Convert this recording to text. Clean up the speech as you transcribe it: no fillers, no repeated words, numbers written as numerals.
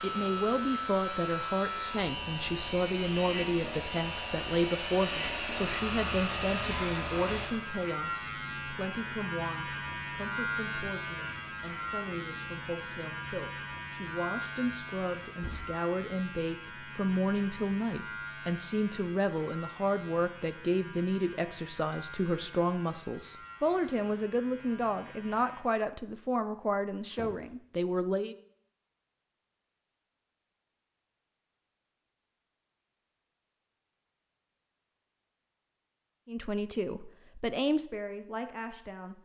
It may well be thought that her heart sank when she saw the enormity of the task that lay before her, for she had been sent to bring order from chaos, plenty from want, comfort from poverty, and cleanliness from wholesale filth. She washed and scrubbed and scoured and baked from morning till night, and seemed to revel in the hard work that gave the needed exercise to her strong muscles. Fullerton was a good-looking dog, if not quite up to the form required in the show ring. They were laid in 1922, but Amesbury, like Ashdown,